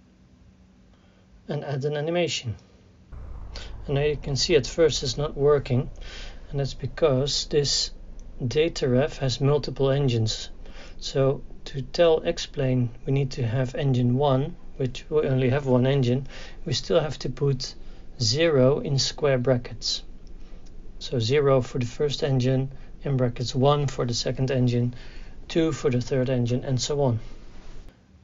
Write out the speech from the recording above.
and add an animation. And now you can see at first it's not working, and that's because this data ref has multiple engines. So to tell X-Plane we need to have engine 1, which we only have one engine, we still have to put 0 in square brackets. So 0 for the first engine, in brackets 1 for the second engine, 2 for the third engine, and so on.